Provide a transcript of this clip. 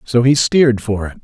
so he steered for it.